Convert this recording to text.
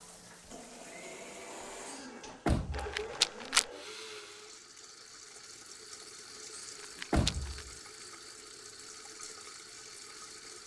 (no speech)